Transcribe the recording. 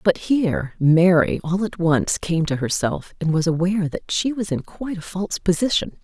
But here, Mary all at once came to herself and was aware that she was in quite a false position.